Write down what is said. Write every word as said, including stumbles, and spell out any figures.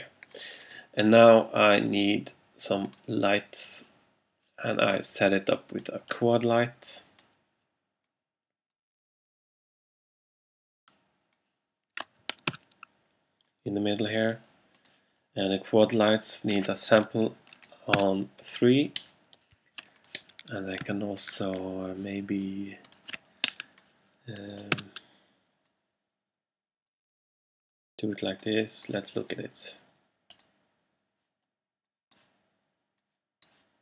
And now I need some lights, and I set it up with a quad light. In the middle here. And the quad lights need a sample on three. And I can also maybe um, do it like this. Let's look at it.